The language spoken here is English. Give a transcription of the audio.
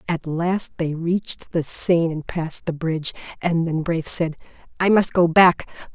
At last they reached the Seine and passed the bridge, and then Braith said, "I must go back.